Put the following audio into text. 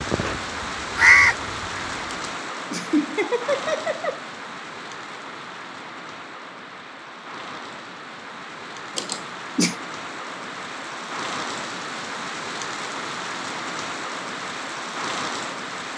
(no speech)